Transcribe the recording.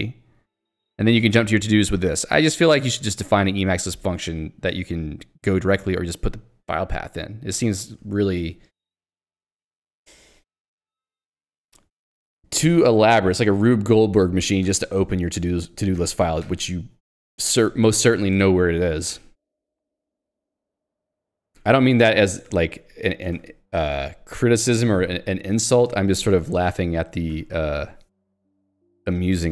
And then you can jump to your to-dos with this. I just feel like you should just define an Emacs list function that you can go directly or just put the file path in. It seems really too elaborate. It's like a Rube Goldberg machine just to open your to-do list file, which you most certainly know where it is. I don't mean that as like an criticism or an insult. I'm just sort of laughing at the amusing